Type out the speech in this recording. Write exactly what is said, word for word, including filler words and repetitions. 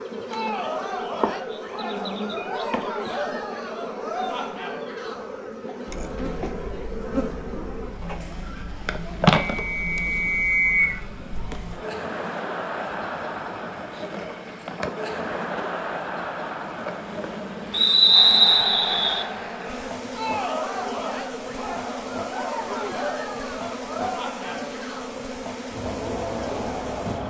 (no speech)